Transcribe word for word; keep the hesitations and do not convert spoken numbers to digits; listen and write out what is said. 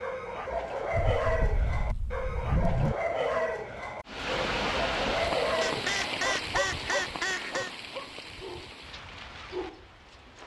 (no speech)